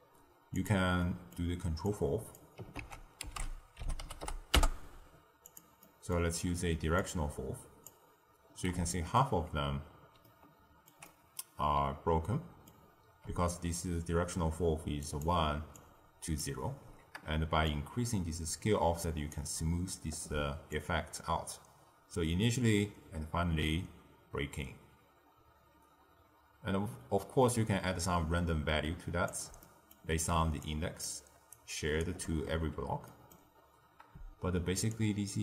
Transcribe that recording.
you can do the control fold. So let's use a directional fold. So you can see half of them are broken because this directional fold is 1 to 0. And by increasing this scale offset, you can smooth this effect out. So initially and finally breaking. And of course, you can add some random value to that based on the index shared to every block. But basically, this